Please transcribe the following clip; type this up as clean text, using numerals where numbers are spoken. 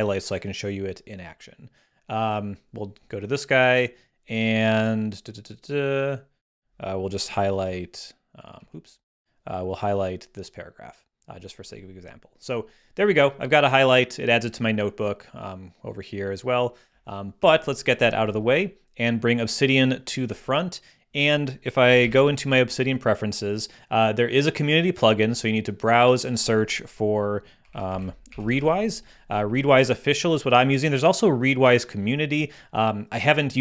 highlights so I can show you it in action. We'll go to this guy and we'll just highlight, we'll highlight this paragraph just for sake of example. So there we go. I've got a highlight. It adds it to my notebook over here as well. But let's get that out of the way and bring Obsidian to the front. And if I go into my Obsidian preferences, there is a community plugin, so you need to browse and search for Readwise. Readwise Official is what I'm using. There's also Readwise Community. I haven't